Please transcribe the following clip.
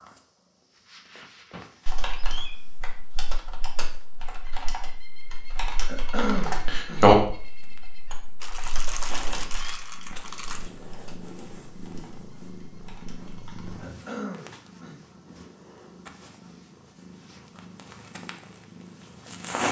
Ja.